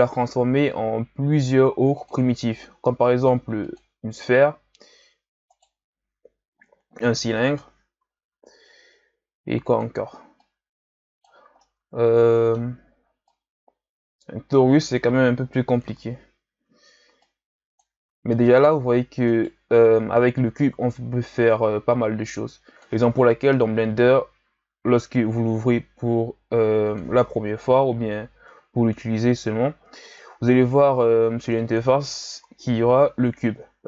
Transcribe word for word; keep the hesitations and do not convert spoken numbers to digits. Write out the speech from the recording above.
la transformer en plusieurs autres primitifs, comme par exemple une sphère, un cylindre, et quoi encore, euh, un torus, c'est quand même un peu plus compliqué. Mais déjà là, vous voyez que euh, avec le cube, on peut faire euh, pas mal de choses. Raison pour laquelle dans Blender, lorsque vous l'ouvrez pour euh, la première fois ou bien pour l'utiliser seulement, vous allez voir euh, sur l'interface qu'il y aura le cube.